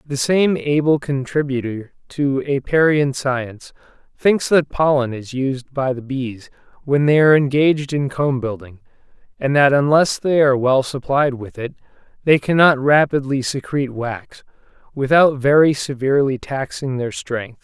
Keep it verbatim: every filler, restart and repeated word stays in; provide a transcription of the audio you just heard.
The same able contributor to apiarian science thinks that pollen is used by the bees when they are engaged in comb building, and that unless they are well supplied with it, they cannot rapidly secrete wax without very severely taxing their strength.